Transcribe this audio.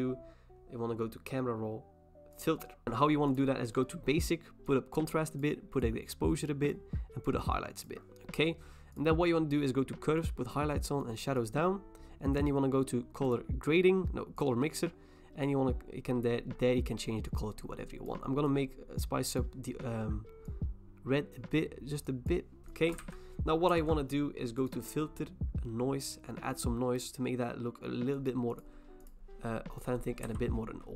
You want to go to camera raw, filter. And how you want to do that is go to basic, put up contrast a bit, put up the exposure a bit, and put the highlights a bit, okay? And then what you want to do is go to curves, put highlights on and shadows down, and then you want to go to color mixer, and you can change the color to whatever you want. I'm gonna spice up the red a bit, just a bit, okay? Now what I want to do is go to filter, noise, and add some noise to make that look a little bit more authentic and a bit more